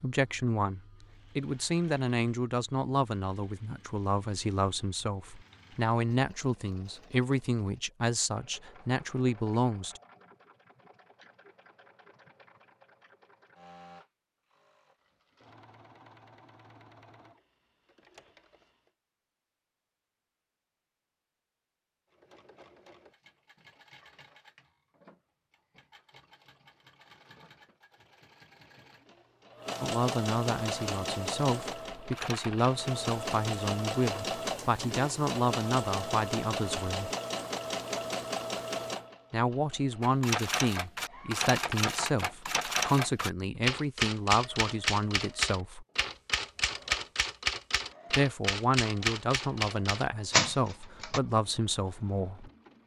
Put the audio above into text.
Objection 1. It would seem that an angel does not love another with natural love as he loves himself. Now in natural things, everything which, as such, naturally belongs to love another as he loves himself, because he loves himself by his own will, but he does not love another by the other's will. Now what is one with a thing is that thing itself. Consequently, everything loves what is one with itself. Therefore, one angel does not love another as himself, but loves himself more.